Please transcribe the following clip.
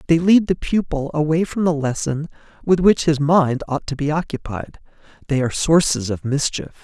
They lead the pupil away from the lesson with which his mind ought to be occupied. They are sources of mischief.